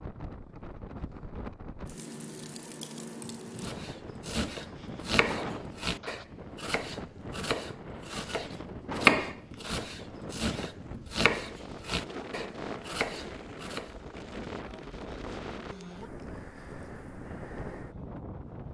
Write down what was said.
(no speech)